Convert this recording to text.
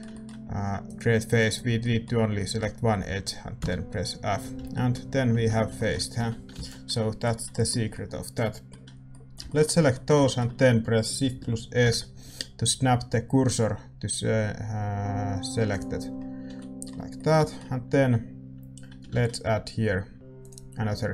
create face, we need to only select one edge and then press F, and then we have faced. So that's the secret of that. Let's select those and then press Shift plus S to snap the cursor to selected like that, and then let's add here another